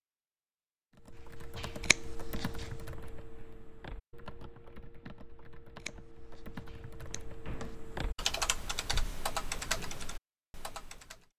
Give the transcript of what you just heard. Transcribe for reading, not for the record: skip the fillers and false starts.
(no speech)